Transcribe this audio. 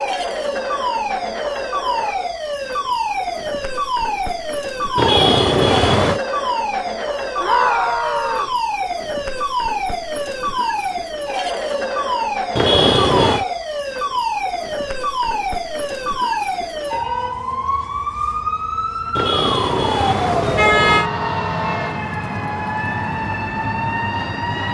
(no speech)